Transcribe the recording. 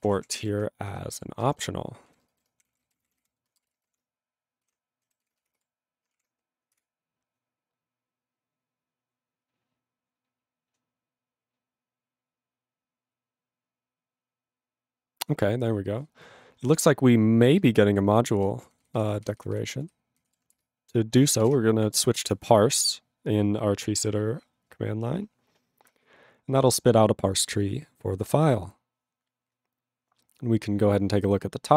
sports here as an optional. Okay, there we go. It looks like we may be getting a module declaration. To do so, we're going to switch to parse in our tree sitter command line. And that'll spit out a parse tree for the file. And we can go ahead and take a look at the top.